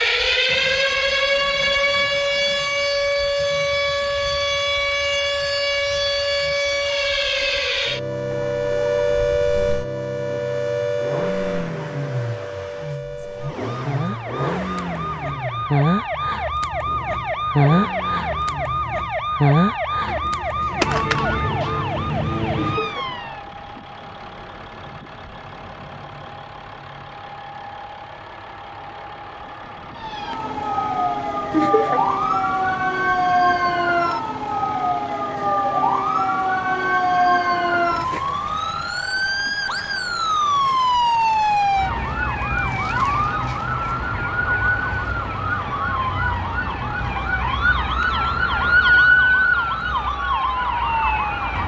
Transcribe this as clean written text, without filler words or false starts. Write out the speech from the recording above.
(no speech)